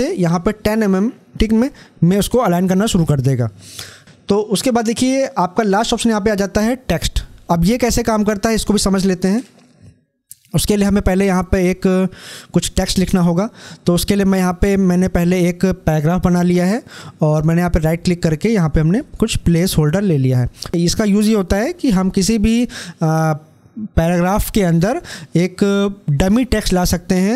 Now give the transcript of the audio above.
यहाँ पर 10 mm ठीक में उसको अलाइन करना शुरू कर देगा। तो उसके बाद देखिए आपका लास्ट ऑप्शन यहाँ पे आ जाता है टेक्स्ट। अब ये कैसे काम करता है इसको भी समझ लेते हैं। उसके लिए हमें पहले यहाँ पे एक कुछ टेक्स्ट लिखना होगा। तो उसके लिए मैंने पहले एक पैराग्राफ बना लिया है और मैंने यहाँ पे राइट क्लिक करके यहाँ पे हमने कुछ प्लेस होल्डर ले लिया है। इसका यूज़ ये होता है कि हम किसी भी पैराग्राफ के अंदर एक डमी टेक्स्ट ला सकते हैं